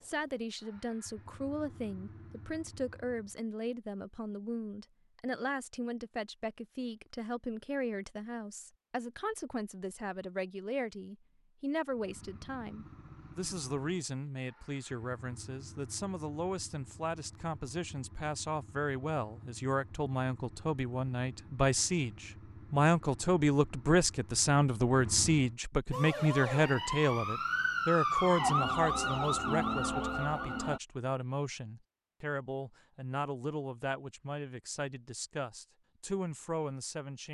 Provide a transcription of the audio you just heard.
Sad that he should have done so cruel a thing, the prince took herbs and laid them upon the wound, and at last he went to fetch Bécafigue to help him carry her to the house. As a consequence of this habit of regularity, he never wasted time. This is the reason, may it please your reverences, that some of the lowest and flattest compositions pass off very well, as Yorick told my Uncle Toby one night, by siege. My Uncle Toby looked brisk at the sound of the word siege, but could make neither head or tail of it. There are chords in the hearts of the most reckless which cannot be touched without emotion, terrible, and not a little of that which might have excited disgust. To and fro in the 7 chambers